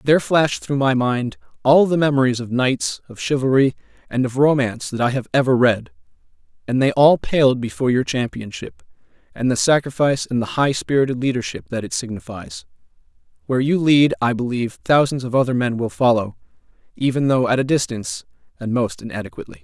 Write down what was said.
There flashed through my mind all the memories of knights, of chivalry, and of romance that I have ever read, and they all paled before your championship, and the sacrifice and the high-spirited leadership that it signifies. Where you lead, I believe, thousands of other men will follow, even though at a distance, and most inadequately.